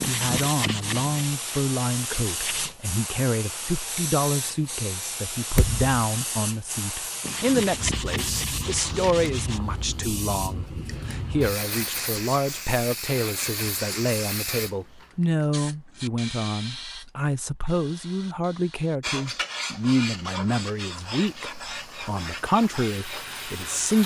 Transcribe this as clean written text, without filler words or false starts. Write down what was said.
He had on a long fur-lined coat, and he carried a $50 suitcase that he put down on the seat. In the next place, the story is much too long. Here I reached for a large pair of tailor's scissors that lay on the table. "No," he went on, "I suppose you'd hardly care to." "You mean that my memory is weak? On the contrary, it is singular.